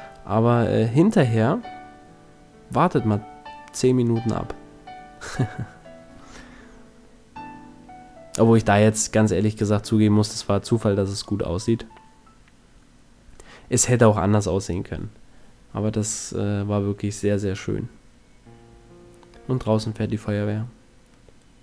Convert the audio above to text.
Aber hinterher wartet mal 10 Minuten ab. Obwohl ich da jetzt ganz ehrlich gesagt zugeben muss, das war Zufall, dass es gut aussieht. Es hätte auch anders aussehen können. Aber das war wirklich sehr, sehr schön. Und draußen fährt die Feuerwehr.